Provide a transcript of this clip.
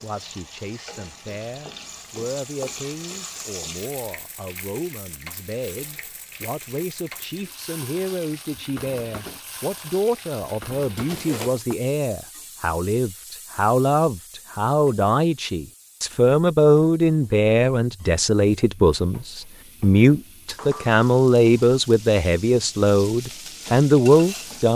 Was she chaste and fair, worthy a king, or more a Roman's bed? What race of chiefs and heroes did she bear? What daughter of her beauties was the heir? How lived, how loved, how died she? Firm abode in bare and desolated bosoms. Mute the camel labours with the heaviest load, and the wolf